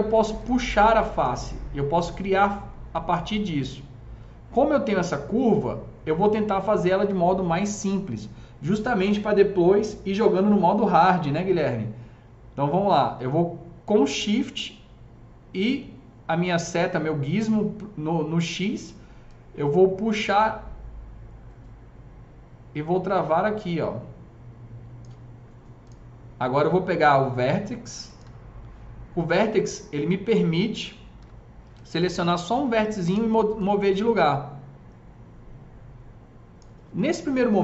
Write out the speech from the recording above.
eu posso puxar a face, eu posso criar a partir disso. Como eu tenho essa curva, eu vou tentar fazer ela de modo mais simples, justamente para depois ir jogando no modo hard, né, Guilherme? Então vamos lá, eu vou com Shift e a minha seta, meu gizmo no X, eu vou puxar e vou travar aqui, ó. Agora eu vou pegar o Vertex. O Vertex, ele me permite selecionar só um vérticezinho e mover de lugar. Nesse primeiro momento,